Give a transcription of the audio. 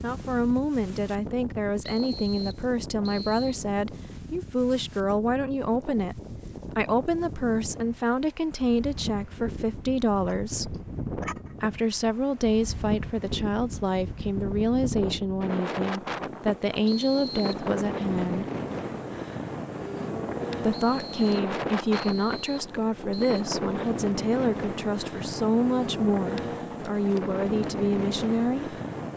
Not for a moment did I think there was anything in the purse till my brother said, "You foolish girl, why don't you open it?" I opened the purse and found it contained a check for $50. After several days' fight for the child's life came the realization one evening that the angel of death was at hand. The thought came, if you cannot trust God for this when Hudson Taylor could trust for so much more, are you worthy to be a missionary?